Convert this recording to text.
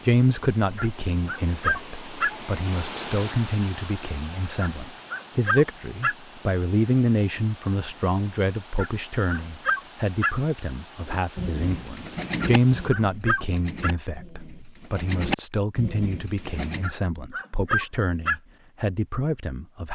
James could not be king in effect, but he must still continue to be king in semblance. His victory, by relieving the nation from the strong dread of Popish tyranny, had deprived him of half of his influence. James could not be king in effect, but he must still continue to be king in semblance. Popish tyranny had deprived him of